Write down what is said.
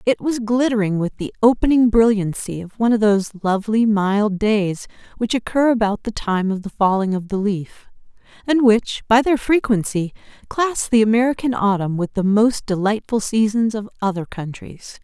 It was glittering with the opening brilliancy of one of those lovely mild days which occur about the time of the falling of the leaf, and which, by their frequency, class the American autumn with the most delightful seasons of other countries.